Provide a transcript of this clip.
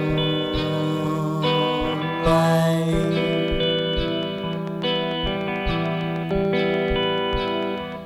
(no speech)